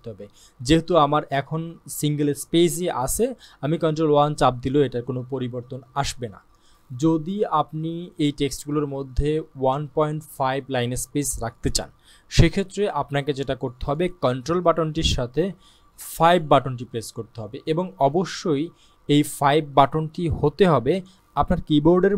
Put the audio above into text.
হবে। যেহেতু আমার এখন সিঙ্গেল স্পেসই আছে, আমি Ctrl+1 চাপ দিলেও এটার কোনো পরিবর্তন আসবে না। যদি আপনি এই টেক্সটগুলোর মধ্যে 1.5 লাইন স্পেস রাখতে চান, সেক্ষেত্রে আপনাকে যেটা করতে হবে, কন্ট্রোল বাটনটির সাথে 5 বাটনটি প্রেস করতে হবে এবং অবশ্যই এই 5 বাটনটি হতে হবে আপনার কিবোর্ডের